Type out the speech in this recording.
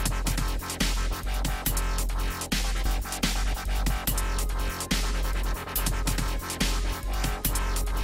(no speech)